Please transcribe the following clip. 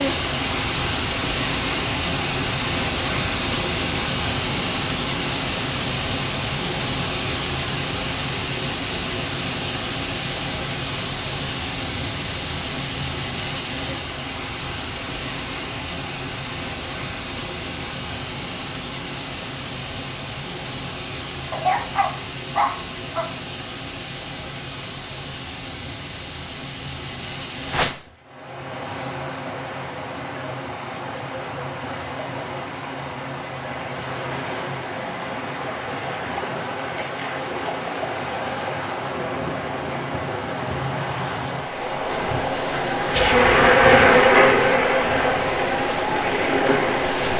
(no speech)